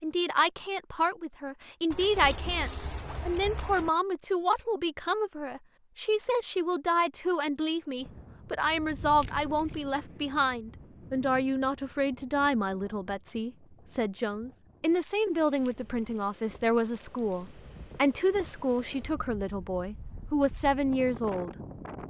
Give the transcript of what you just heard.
Indeed, I can't part with her. Indeed, I can't. And then poor Mamma too, what will become of her? She says she will die too and leave me, but I am resolved I won't be left behind." "And are you not afraid to die, my little Betsy?" said Jones. In the same building with the printing office there was a school, and to this school she took her little boy, who was 7 years old.